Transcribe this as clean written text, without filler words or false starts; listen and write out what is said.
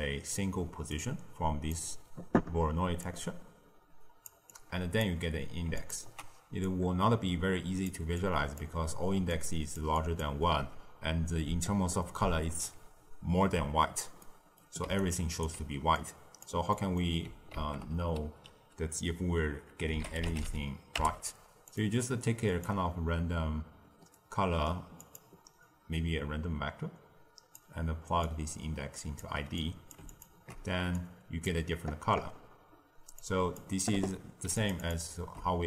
a single position from this Voronoi texture, and then you get an index. It will not be very easy to visualize because all index is larger than 1, and in terms of color it's more than white, so everything shows to be white. So how can we know that if we're getting anything right? So you just take a kind of random color, maybe a random vector, and plug this index into ID, then you get a different color. So this is the same as how we